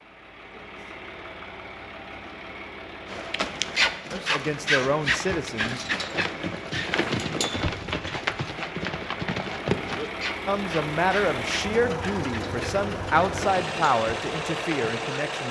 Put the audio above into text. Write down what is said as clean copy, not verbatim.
Against their own citizens. It becomes a matter of sheer duty for some outside power to interfere in connection